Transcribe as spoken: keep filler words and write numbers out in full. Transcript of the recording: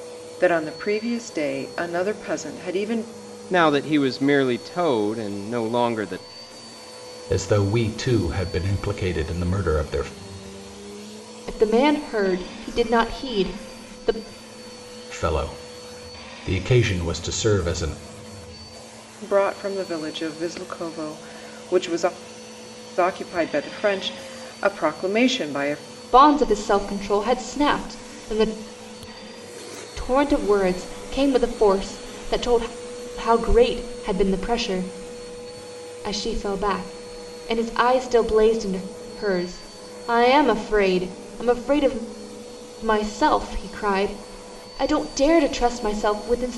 that on the previous day another peasant had even... Now that he was merely Toad and no longer the... As though we too had been implicated in the murder of their... If the man heard, he did not heed. The... Fellow. The occasion was to serve as an... brought from the village of Vizlakovo, which was occupied by the French, a proclamation by a... Bonds of his self-control had snapped, and the torrent of words came with a force that told how great had been the pressure. As she fell back, and his eyes still blazed into hers. I am afraid. I'm afraid of myself, he cried. I don't dare to trust myself within